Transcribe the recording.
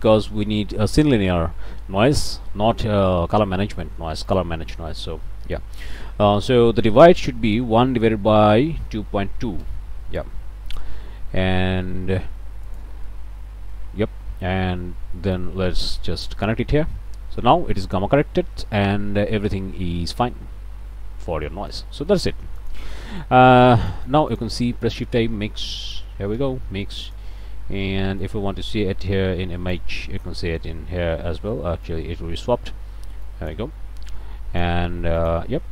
because we need a scene linear noise, not color management noise, color managed noise. So yeah, so the divide should be 1 divided by 2.2. yeah, and yep, and then let's just connect it here. So now it is gamma corrected and everything is fine for your noise. So that's it. Now you can see press shift A, mix. Here we go, mix. And if we want to see it here in image, you can see it in here as well. Actually it will be swapped. There we go. And yep,